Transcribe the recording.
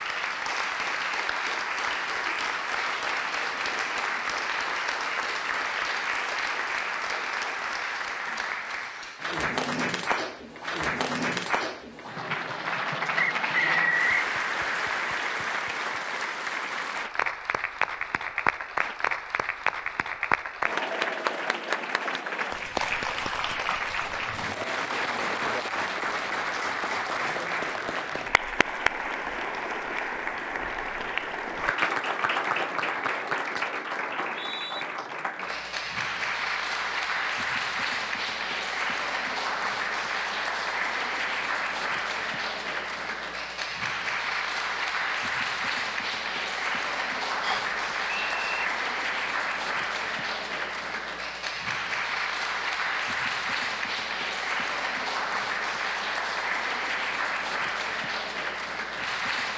(no speech)